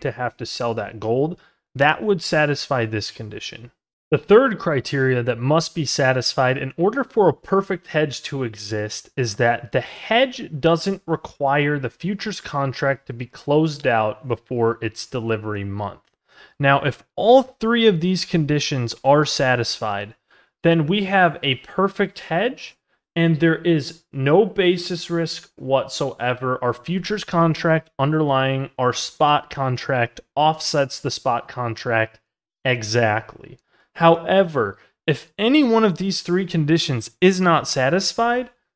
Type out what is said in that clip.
to have to sell that gold, that would satisfy this condition. The third criteria that must be satisfied in order for a perfect hedge to exist is that the hedge doesn't require the futures contract to be closed out before its delivery month. Now, if all three of these conditions are satisfied, then we have a perfect hedge and there is no basis risk whatsoever. Our futures contract underlying our spot contract offsets the spot contract exactly. However, if any one of these three conditions is not satisfied,